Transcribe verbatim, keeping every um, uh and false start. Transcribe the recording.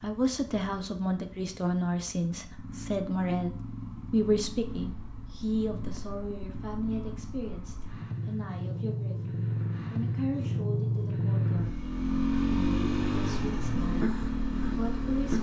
"I was at the house of Monte Cristo on our sins," said Morel. "We were speaking, he of the sorrow your family had experienced, and I of your grief, when a carriage rolled into the courtyard. A sweet smile, but for his